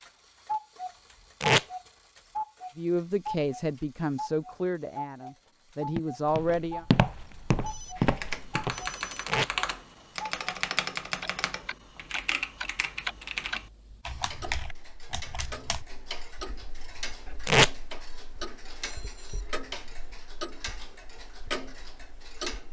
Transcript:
The view of the case had become so clear to Adam that he was already on.